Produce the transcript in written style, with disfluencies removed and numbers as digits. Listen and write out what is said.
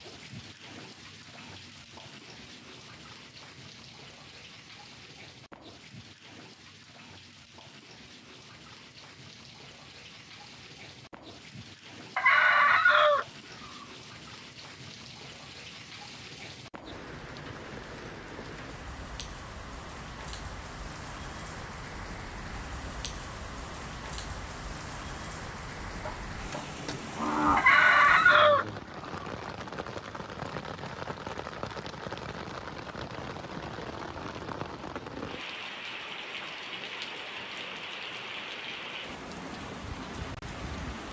(no speech)